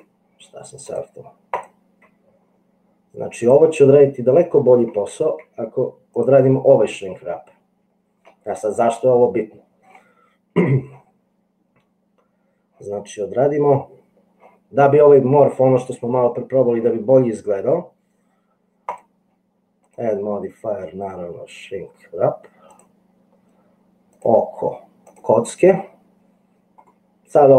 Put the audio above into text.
Šta sam savjetovao? Znači, ovo će odraditi daleko bolji posao ako odradimo ovaj shrink wrap. A sad, zašto je ovo bitno? Znači, odradimo, da bi ovaj morph, ono što smo malo preprobali, da bi bolje izgledao. Add modifier, naravno, shrink wrap. Oko kocke. Sada